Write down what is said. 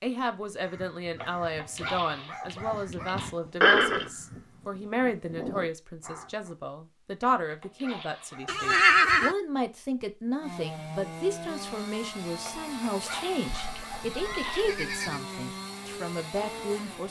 Ahab was evidently an ally of Sidon, as well as a vassal of Damascus, for he married the notorious Princess Jezebel, the daughter of the king of that city-state. One might think it nothing, but this transformation was somehow strange. It indicated something. From a back room for